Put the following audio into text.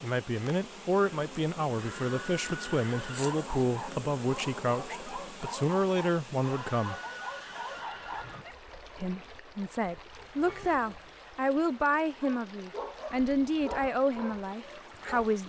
It might be a minute, or it might be an hour before the fish would swim into the little pool above which he crouched, but sooner or later one would come. Him and said, "Look thou, I will buy him of thee, and indeed I owe him a life. How is